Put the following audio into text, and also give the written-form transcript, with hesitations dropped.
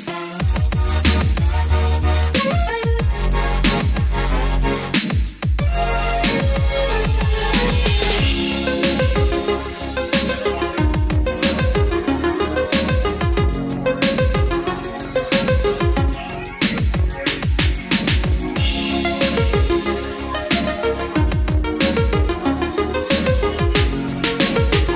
(no speech)